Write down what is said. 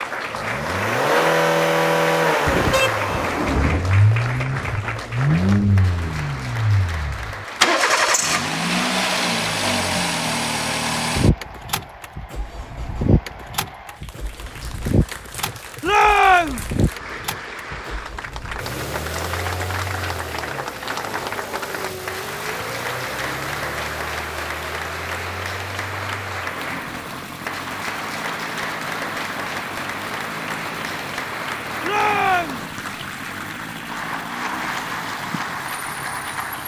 (no speech)